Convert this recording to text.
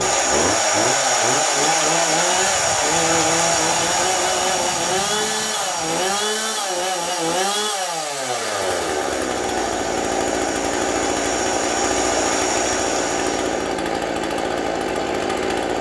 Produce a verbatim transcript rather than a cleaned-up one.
(no speech)